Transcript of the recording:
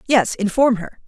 Yes, inform her.